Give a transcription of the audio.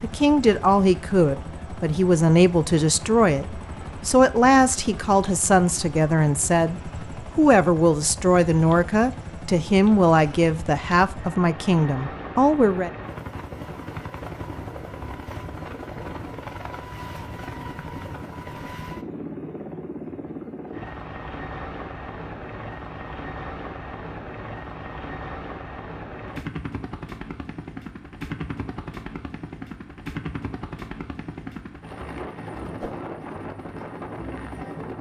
The king did all he could, but he was unable to destroy it. So at last he called his sons together and said, "Whoever will destroy the Norka, to him will I give the half of my kingdom." All were ready.